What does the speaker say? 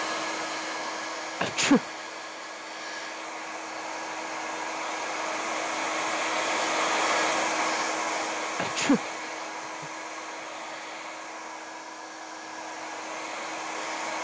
(no speech)